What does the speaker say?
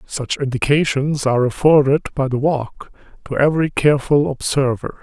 Such indications are afforded by the walk to every careful observer.